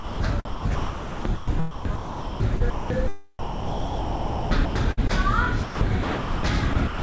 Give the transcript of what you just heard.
(no speech)